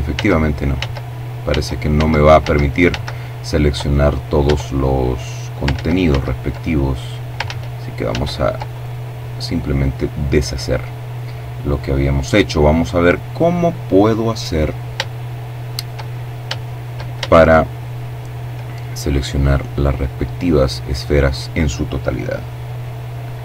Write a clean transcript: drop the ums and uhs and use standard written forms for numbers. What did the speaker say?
Efectivamente no. Parece que no me va a permitir seleccionar todos los contenidos respectivos. Así que vamos a simplemente deshacer lo que habíamos hecho. Vamos a ver cómo puedo hacer para seleccionar las respectivas esferas en su totalidad.